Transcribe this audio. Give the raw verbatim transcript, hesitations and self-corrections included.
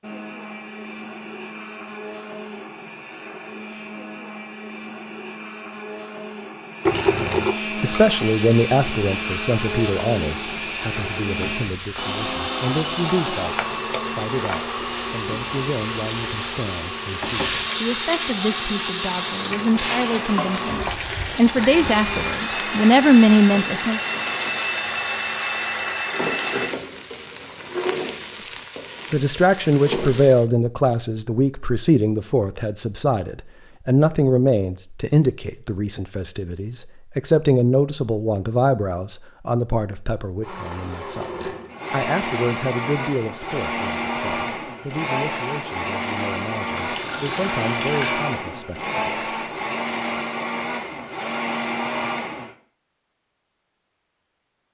Especially when the aspirant for Semper Honors happen to be of a timid disposition, and if you do fight, fight it out, and don't give in while you can stand and see. The effect of this piece of doggerel was entirely convincing, and for days afterwards, whenever Minnie meant a sentence, the distraction which prevailed in the classes the week preceding the Fourth had subsided, and nothing remained to indicate the recent festivities, excepting a noticeable want of eyebrows on the part of Pepper Whitcomb and myself. I afterwards had a good deal of sport out of the class, for these initiations, as you may imagine, were sometimes very comical spectacles.